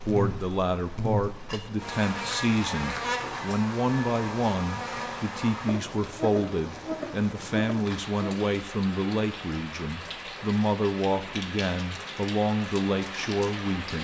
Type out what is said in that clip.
Toward the latter part of the 10th season, when one by one the teepees were folded and the families went away from the lake region, the mother walked again along the lake shore weeping.